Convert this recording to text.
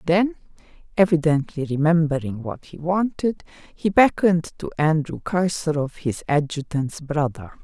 Then, evidently remembering what he wanted, he beckoned to Andrew Kaysarov, his adjutant's brother.